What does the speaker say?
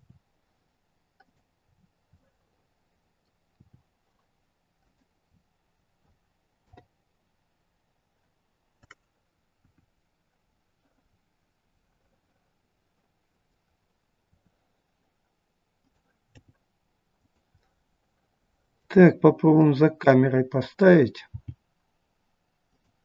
Так, попробуем за камерой поставить.